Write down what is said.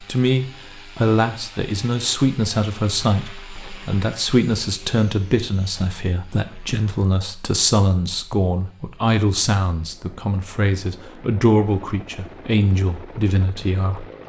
To me, alas, there is no sweetness out of her sight, and that sweetness has turned to bitterness, I fear, that gentleness to sullen scorn. What idle sounds the common phrases adorable creature, angel, divinity are!